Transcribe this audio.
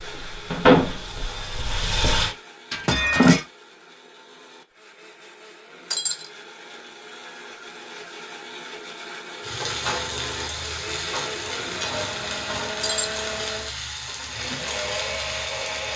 (no speech)